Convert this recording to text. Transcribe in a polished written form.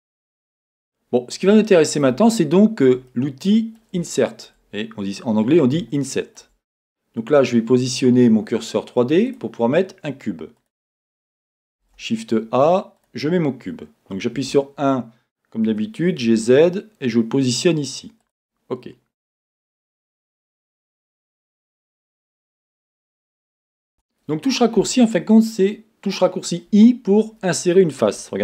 Bon, ce qui va nous intéresser maintenant, c'est donc l'outil Insert. Et en anglais, on dit Inset. Donc là, je vais positionner mon curseur 3D pour pouvoir mettre un cube. Shift A, je mets mon cube. Donc j'appuie sur 1, comme d'habitude, j'ai Z, et je le positionne ici. OK. Donc touche raccourci, en fin de compte, c'est touche raccourci I pour insérer une face. Regardez.